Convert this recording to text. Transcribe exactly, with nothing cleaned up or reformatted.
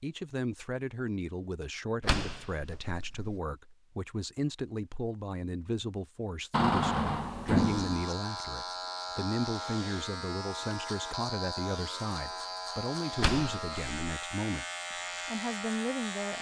Each of them threaded her needle with a short end of thread attached to the work, which was instantly pulled by an invisible force through the stone, dragging the needle after it. The nimble fingers of the little seamstress caught it at the other side, but only to lose it again the next moment. And has been living there